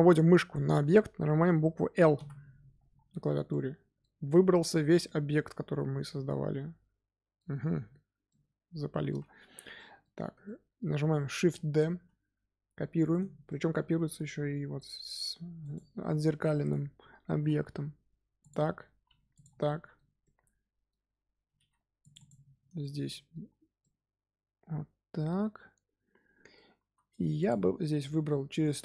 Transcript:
Наводим мышку на объект, нажимаем букву L на клавиатуре. Выбрался весь объект, который мы создавали. Угу. Запалил. Так, нажимаем Shift-D, копируем. Причем копируется еще и вот с отзеркаленным объектом. Так, так. Здесь вот так. И я бы здесь выбрал через